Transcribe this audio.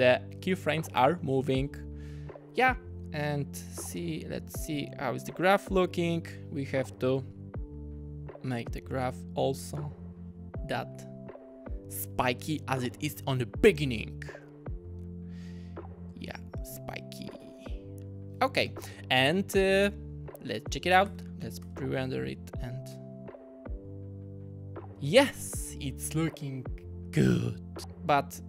the keyframes are moving. Yeah, and let's see how is the graph looking. We have to make the graph also that spiky as it is on the beginning. Yeah, spiky. Okay, and let's check it out. Let's pre-render it, and yes, it's looking good. But